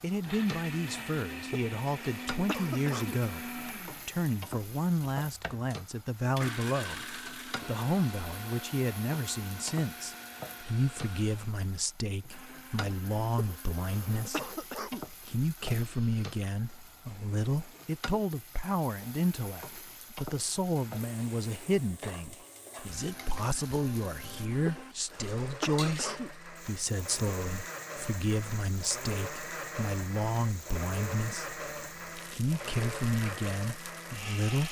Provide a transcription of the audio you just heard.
It had been by these firs he had halted 20 years ago, turning for one last glance at the valley below, the home valley which he had never seen since. Can you forgive my mistake, my long blindness? Can you care for me again, a little? It told of power and intellect, but the soul of man was a hidden thing. Is it possible you are here still, Joyce? He said slowly. Forgive my mistake, my long blindness. Can you care for me again, a little?